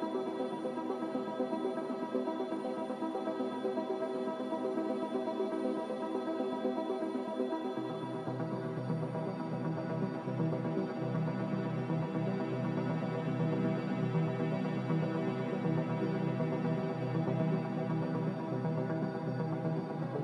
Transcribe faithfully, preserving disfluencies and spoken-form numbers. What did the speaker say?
(no speech)